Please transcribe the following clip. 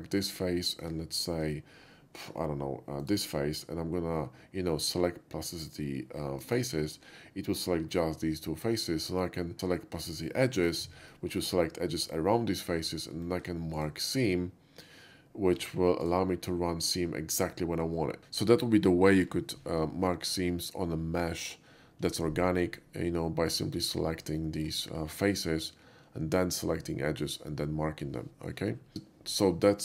this face and let's say, I don't know, this face, and I'm gonna, you know, select plasticity faces, it will select just these two faces. So now I can select plasticity edges, which will select edges around these faces, and then I can mark seam, which will allow me to run seam exactly when I want it. So that will be the way you could mark seams on a mesh that's organic, you know, by simply selecting these faces and then selecting edges and then marking them, okay? So that's